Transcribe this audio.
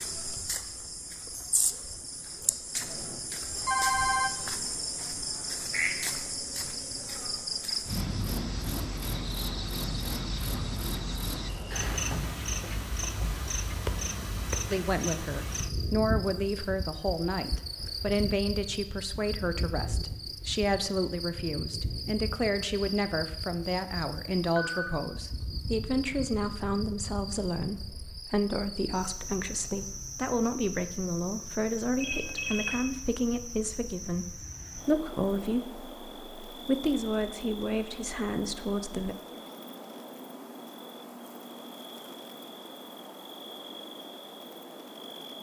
They went with her. Nora would leave her the whole night, but in vain did she persuade her to rest. She absolutely refused, and declared she would never, from that hour, indulge repose. The adventurers now found themselves alone, and Dorothy asked anxiously, "That will not be breaking the law, for it is already picked, and the crime of picking it is forgiven. Look, all of you." With these words he waved his hands towards the